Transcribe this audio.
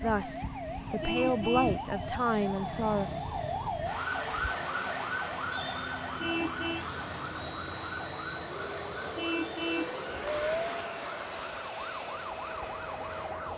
Thus, the pale blight of time and sorrow.